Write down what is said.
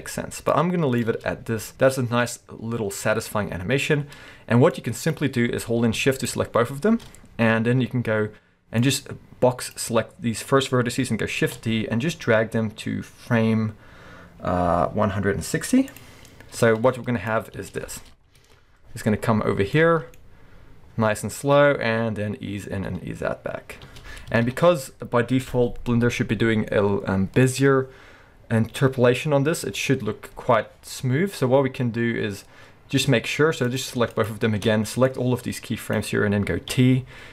sense, but I'm going to leave it at this. That's a nice little satisfying animation. And what you can simply do is hold in Shift to select both of them, and then you can go and just box select these first vertices and go Shift D and just drag them to frame 160. So what we're going to have is this. It's going to come over here nice and slow, and then ease in and ease out back. And because by default Blender should be doing a Bezier interpolation on this, it should look quite smooth. So what we can do is just make sure, so just select both of them again, select all of these keyframes here and then go T,